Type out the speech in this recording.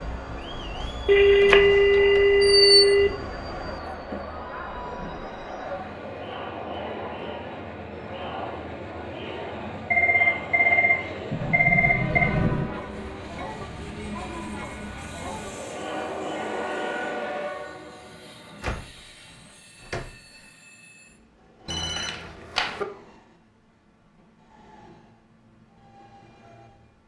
(no speech)